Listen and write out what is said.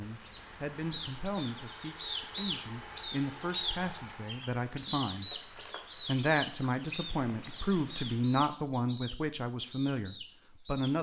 had been to compel me to seek seclusion in the first passageway that I could find, and that, to my disappointment, proved to be not the one with which I was familiar, but another.